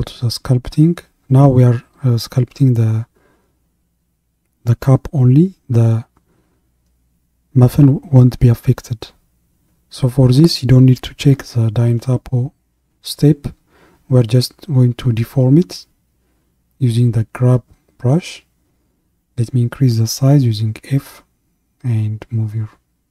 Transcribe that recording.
to the sculpting. Now we are sculpting the cup only. The muffin won't be affected. So for this you don't need to check the Dyntapo step. We're just going to deform it using the grab brush. Let me increase the size using F and move your